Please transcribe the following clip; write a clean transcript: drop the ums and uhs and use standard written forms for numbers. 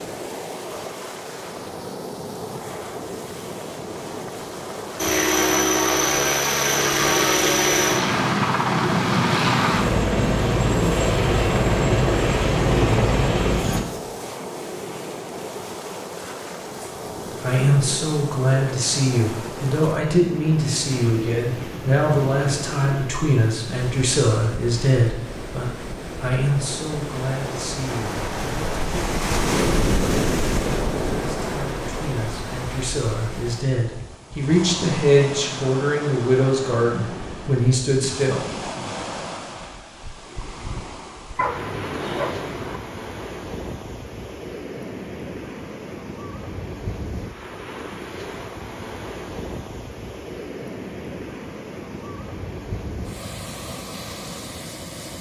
I am so glad to see you, and though I didn't mean to see you again, now the last tie between us and Drusilla is dead, but I am so glad to see you. Between us and Drusilla is dead. He reached the hedge bordering the widow's garden when he stood still.